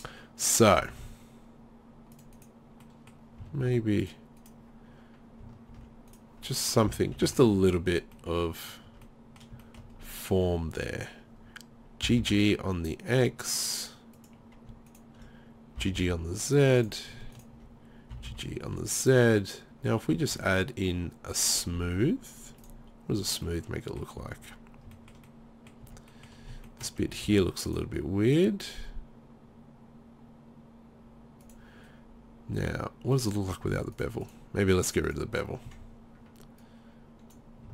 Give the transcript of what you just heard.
So, maybe just something, just a little bit of form there. GG on the X, GG on the Z, GG on the Z. Now if we just add in a smooth, what does a smooth make it look like? This bit here looks a little bit weird. Now, what does it look like without the bevel? Maybe let's get rid of the bevel.